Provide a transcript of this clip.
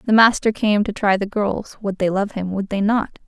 The master came to try the girls. Would they love him? Would they not?